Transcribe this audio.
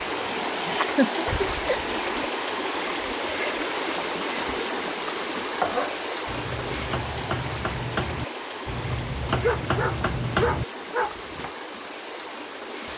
(no speech)